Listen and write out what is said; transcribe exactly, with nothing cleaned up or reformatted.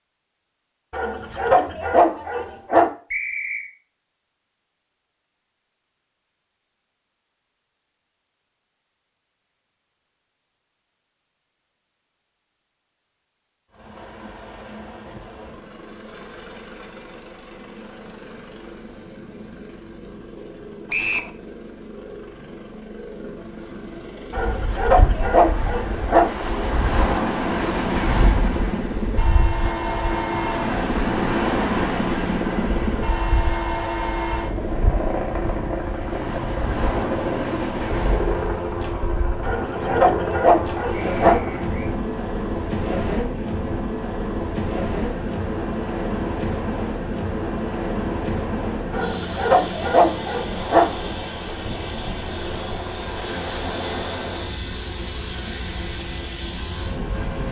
(no speech)